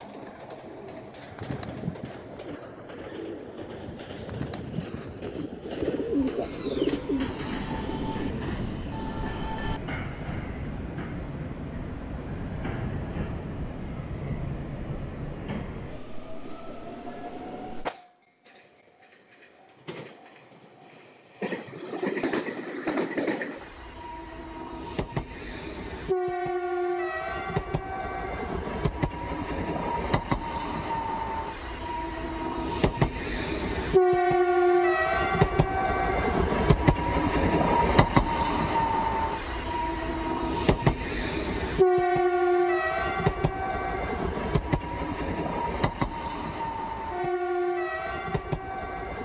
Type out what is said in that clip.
(no speech)